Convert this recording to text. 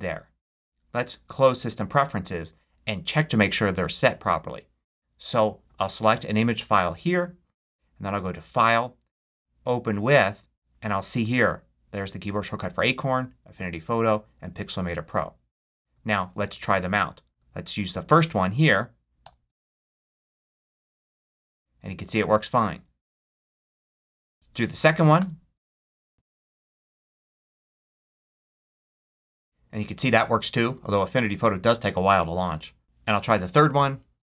there. Let's close System Preferences and check to make sure they're set properly. So I'll select an image file here and then I'll go to File, Open With, and I'll see here there's the keyboard shortcut for Acorn, Affinity Photo, and Pixelmator Pro. Now let's try them out. Let's use the first one here. And you can see it works fine. Let's do the second one. And you can see that works too, although Affinity Photo does take a while to launch. And I'll try the third one.